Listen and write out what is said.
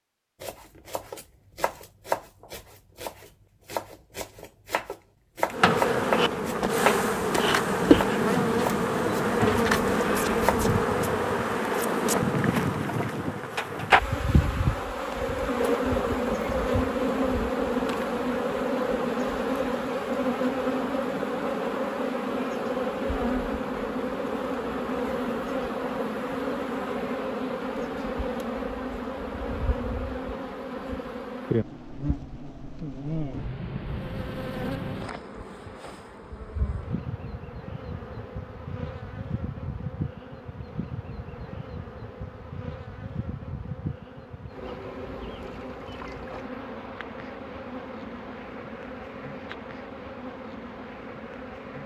(no speech)